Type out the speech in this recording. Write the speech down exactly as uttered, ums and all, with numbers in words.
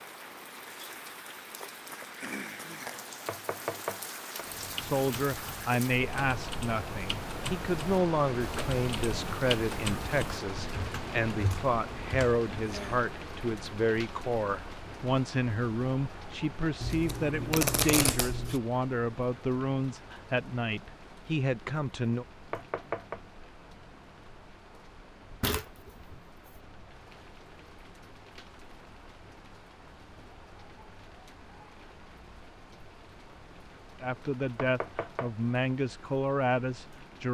Soldier, I may ask nothing. He could no longer claim discredit in Texas, and the thought harrowed his heart to its very core. Once in her room, she perceived that it was dangerous to wander about the ruins at night. He had come to know... After the death of Mangus Coloradus,